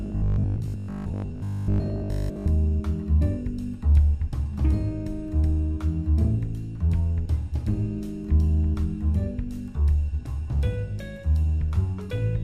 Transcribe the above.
(no speech)